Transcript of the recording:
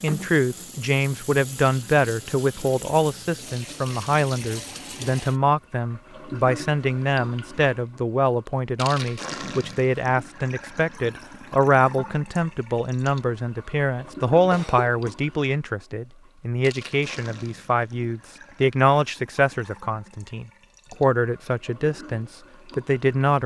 In truth, James would have done better to withhold all assistance from the Highlanders than to mock them by sending them instead of the well-appointed army which they had asked and expected, a rabble contemptible in numbers and appearance. The whole empire was deeply interested in the education of these 5 youths, the acknowledged successors of Constantine, quartered at such a distance that they did not